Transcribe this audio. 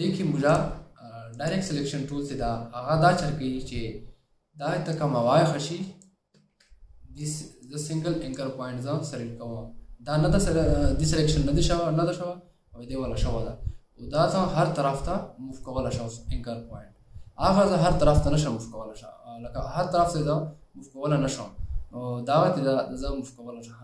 دغه موږ ډایرکټ سلیکشن ټول ته دا هغه دا چرګي چې دا ته کوم وای خشي this the single anchor point ز سلیکټ کوم دا نه د سلیکشن نه شو او دی ولا شو دا او دا هر طرف ته موف کوله شو انکر پوینټ هغه هر طرف ته نشم موف کوله شو لکه هر طرف ته دا موف کوله نشم او دا ته دا موف کوله